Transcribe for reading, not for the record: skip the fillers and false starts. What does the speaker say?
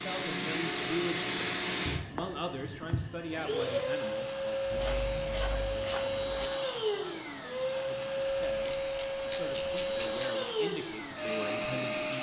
We would, among others, try and study out what animals sort of indicate that they were intended to eat